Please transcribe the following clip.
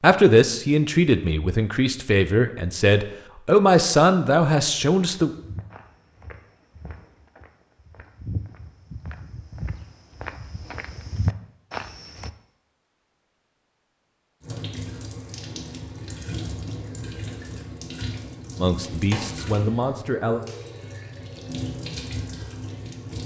After this he entreated me with increased favour, and said, O my son, thou hast shown us the amongst beasts when the monster